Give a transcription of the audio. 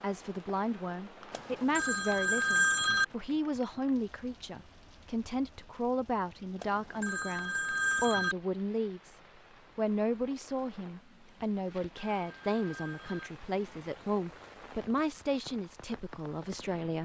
As for the blind worm, it mattered very little, for he was a homely creature, content to crawl about in the dark underground, or under wooden leaves, where nobody saw him and nobody cared. Same as on the country places at home, but my station is typical of Australia.